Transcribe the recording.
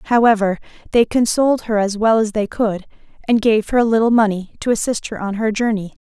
However, they consoled her as well as they could, and gave her a little money to assist her on her journey.